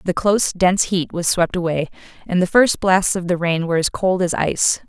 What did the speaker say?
The close, dense heat was swept away, and the first blasts of the rain were as cold as ice.